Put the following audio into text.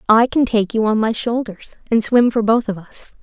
I can take you on my shoulders and swim for both of us.